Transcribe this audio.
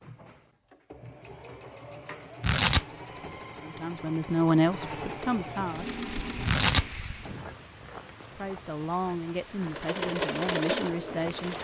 Sometimes when there's no one else, but it comes hard. Prays so long and gets in the president and all the missionary stations.